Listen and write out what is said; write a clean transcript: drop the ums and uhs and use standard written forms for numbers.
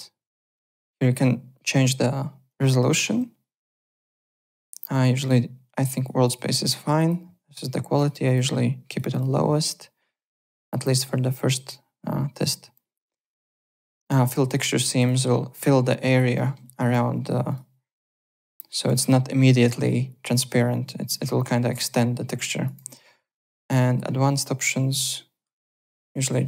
You can change the resolution. Usually, I think world space is fine. This is the quality. I usually keep it on lowest, at least for the first test. Fill texture seams will fill the area around, so it's not immediately transparent. It will kind of extend the texture. And advanced options, usually